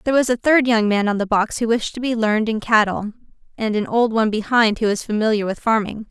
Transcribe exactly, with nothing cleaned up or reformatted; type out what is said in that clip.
There was a third young man on the box who wished to be learned in cattle, and an old one behind who was familiar with farming.